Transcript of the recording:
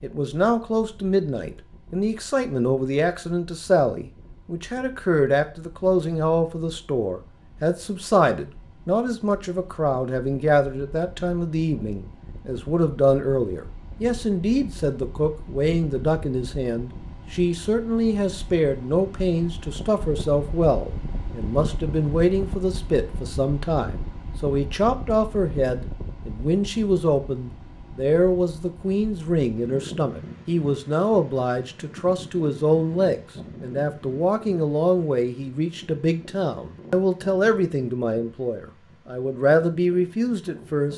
It was now close to midnight, and the excitement over the accident to Sally, which had occurred after the closing hour for the store, had subsided, not as much of a crowd having gathered at that time of the evening as would have done earlier. "Yes, indeed," said the cook, weighing the duck in his hand. "She certainly has spared no pains to stuff herself well, and must have been waiting for the spit for some time." So he chopped off her head, and when she was opened, there was the Queen's ring in her stomach. He was now obliged to trust to his own legs, and after walking a long way he reached a big town. "I will tell everything to my employer. I would rather be refused at first